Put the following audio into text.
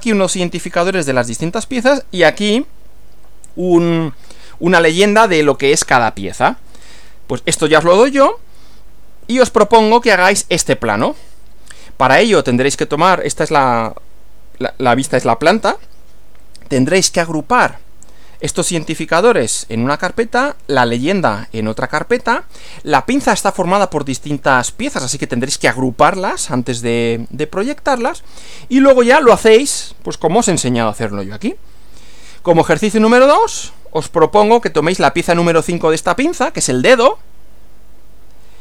Aquí unos identificadores de las distintas piezas y aquí una leyenda de lo que es cada pieza. Pues esto ya os lo doy yo y os propongo que hagáis este plano. Para ello tendréis que tomar, esta es la vista es la planta, tendréis que agrupar estos identificadores en una carpeta, la leyenda en otra carpeta. La pinza está formada por distintas piezas, así que tendréis que agruparlas antes de proyectarlas. Y luego ya lo hacéis, pues como os he enseñado a hacerlo yo aquí. Como ejercicio número 2, os propongo que toméis la pieza número 5 de esta pinza, que es el dedo,